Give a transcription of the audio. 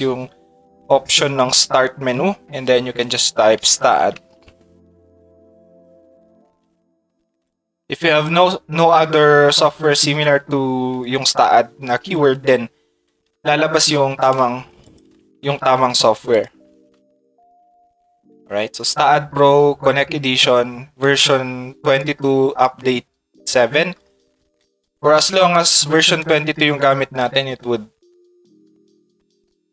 yung option ng start menu, and then you can just type stat. If you have no other software similar to yung stat na keyword, then lalabas yung tamang software. Right? So Staad Pro Connect Edition version 22 update 7. For as long as version 22 yung gamit natin, it would